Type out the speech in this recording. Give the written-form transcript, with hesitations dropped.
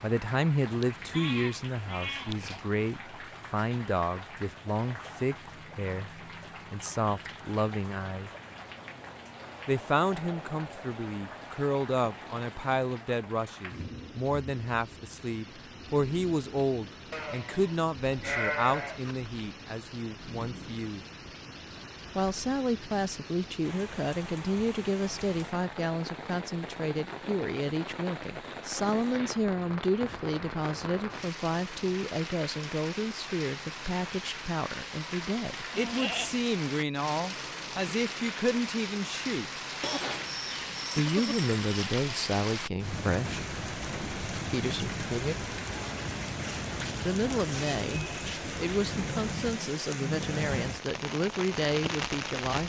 By the time he had lived 2 years in the house, he was a great, fine dog, with long, thick hair and soft, loving eyes. They found him comfortably curled up on a pile of dead rushes, more than half asleep, for he was old and could not venture out in the heat as he once used. While Sally placidly chewed her cud and continued to give a steady 5 gallons of concentrated fury at each milking, Solomon's harem dutifully deposited from 5 to a dozen golden spheres of packaged powder every day. It would seem, Greenall, as if you couldn't even shoot. Do you remember the day Sally came fresh? Peterson continued. The middle of May. It was the consensus of the veterinarians that delivery day would be July